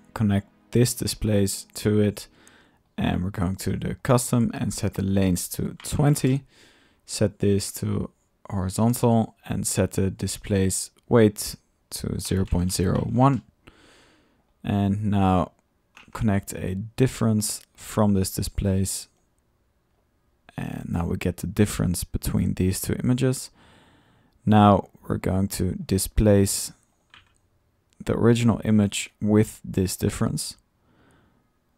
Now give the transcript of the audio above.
connect this displays to it, and we're going to the custom and set the lanes to 20, set this to horizontal and set the displays weight to 0.01. And now connect a difference from this displays. And now we get the difference between these two images. Now we're going to displace the original image with this difference.